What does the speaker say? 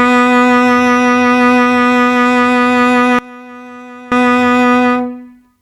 (no speech)